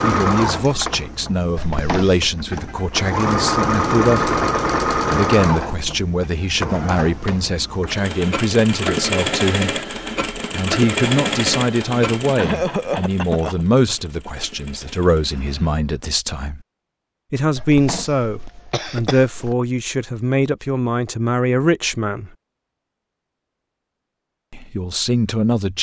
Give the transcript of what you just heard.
Even the Izvostchiks know of my relations with the Korchagins, thought Nepomuk. And again the question whether he should not marry Princess Korchagin presented itself to him, and he could not decide it either way, any more than most of the questions that arose in his mind at this time. It has been so, and therefore you should have made up your mind to marry a rich man. You'll sing to another